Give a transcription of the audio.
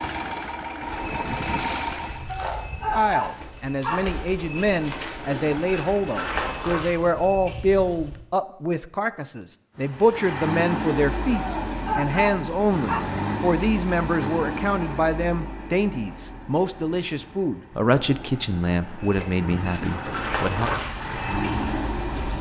Kyle, and as many aged men as they laid hold of, so they were all filled up with carcasses. They butchered the men for their feet and hands only, for these members were accounted by them dainties, most delicious food. A wretched kitchen lamp would have made me happy. What help?